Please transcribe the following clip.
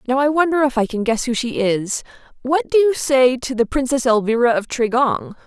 Now I wonder if I can guess who she is. What do you say to the Princess Elvira of Tregong?